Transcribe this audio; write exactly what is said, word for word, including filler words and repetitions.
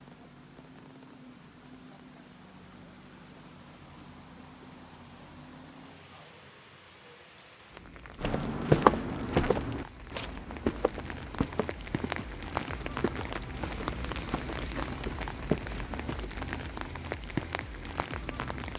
(no speech)